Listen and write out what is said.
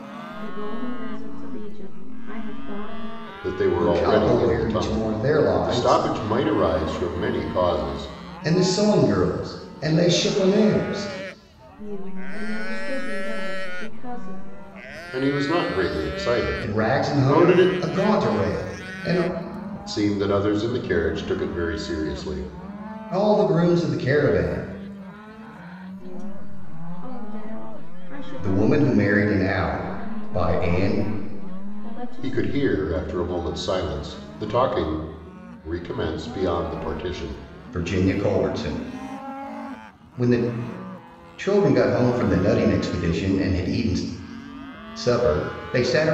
The golden deserts of Egypt, I have thought that they were already overcome. The stoppage might arise from many causes. And the sewing girls, and les chiffoniers. And he was not greatly excited. In rags and home, nor did it a gaunt array, and it seemed that others in the carriage took it very seriously. All the grooms of the caravan. The Woman Who Married an Owl, by Anne. He could hear, after a moment's silence, the talking recommence beyond the partition. Virginia Culbertson. When the children got home from the nutting expedition and had eaten supper, they sat